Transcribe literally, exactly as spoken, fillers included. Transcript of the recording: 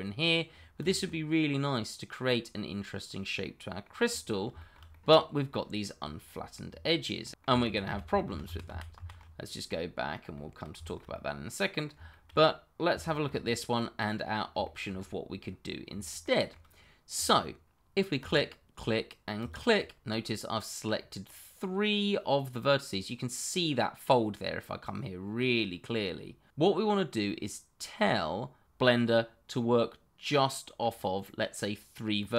in here, but this would be really nice to create an interesting shape to our crystal, but we've got these unflattened edges, and we're going to have problems with that. Let's just go back, and we'll come to talk about that in a second, but let's have a look at this one and our option of what we could do instead. So, if we click, click, and click, notice I've selected three of the vertices. You can see that fold there if I come here really clearly. What we want to do is tell Blender to work just off of, let's say, three vertices.